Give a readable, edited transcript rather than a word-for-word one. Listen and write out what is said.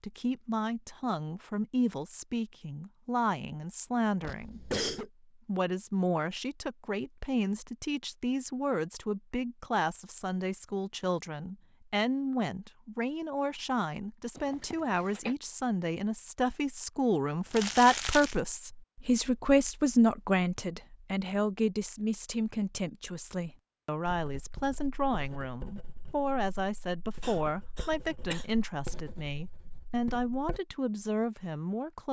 to keep my tongue from evil speaking, lying, and slandering. What is more, she took great pains to teach these words to a big class of Sunday school children, and went, rain or shine, to spend 2 hours each Sunday in a stuffy schoolroom for that purpose." His request was not granted, and Helgi dismissed him contemptuously. O'Reilly's pleasant drawing-room, for, as I said before, my victim interested me, and I wanted to observe him more closely